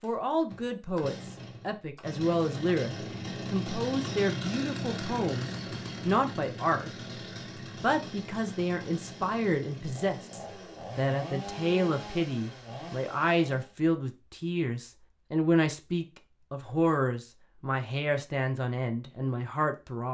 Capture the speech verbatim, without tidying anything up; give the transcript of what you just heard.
For all good poets, epic as well as lyric, compose their beautiful poems not by art, but because they are inspired and possessed, that at the tale of pity my eyes are filled with tears, and when I speak of horrors my hair stands on end and my heart throbs.